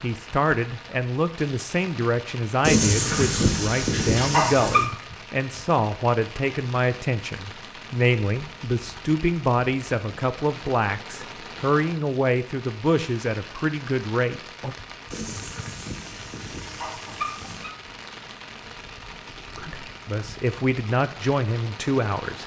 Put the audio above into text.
He started and looked in the same direction as I did, which was right down the gully, and saw what had taken my attention, namely, the stooping bodies of a couple of blacks hurrying away through the bushes at a pretty good rate. But if we did not join him in 2 hours,